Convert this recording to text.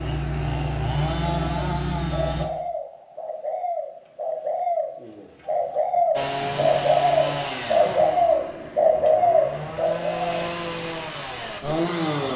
(no speech)